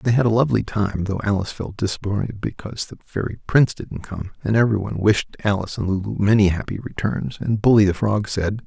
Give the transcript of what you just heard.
They had a lovely time, though Alice felt disappointed because the fairy prince didn't come, and everyone wished Alice and Lulu many happy returns, and Bully the Frog said,